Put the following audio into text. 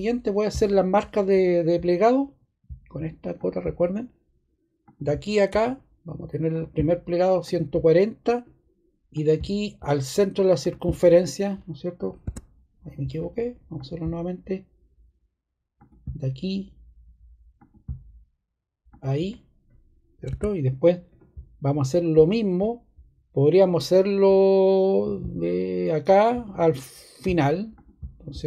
Siguiente voy a hacer las marcas de plegado con esta cota, recuerden. De aquí a acá vamos a tener el primer plegado 140 y de aquí al centro de la circunferencia, ¿no es cierto? Ahí me equivoqué, vamos a hacerlo nuevamente. De aquí ahí, ¿cierto? Y después vamos a hacer lo mismo. Podríamos hacerlo de acá al final. Entonces